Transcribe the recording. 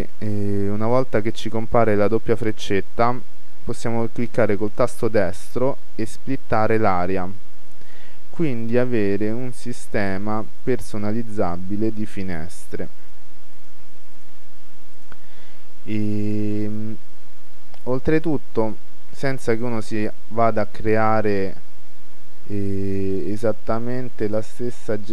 una volta che ci compare la doppia freccetta possiamo cliccare col tasto destro e splittare l'area, quindi avere un sistema personalizzabile di finestre. Oltretutto, senza che uno si vada a creare esattamente la stessa